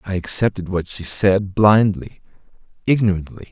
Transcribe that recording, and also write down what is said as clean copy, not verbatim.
I accepted what she said blindly, ignorantly.